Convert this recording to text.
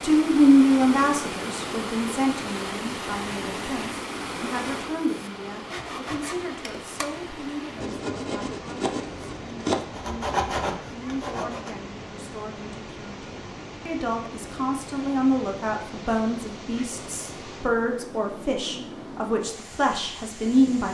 2 Hindu ambassadors who had been sent to England by the native prince and had returned to India were considered to have so polluted themselves by the politics being born again restored into purity. The adult is constantly on the lookout for bones of beasts, birds, or fish of which the flesh has been eaten by